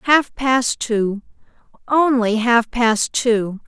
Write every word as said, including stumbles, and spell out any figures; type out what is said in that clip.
Half past two. Only half past two.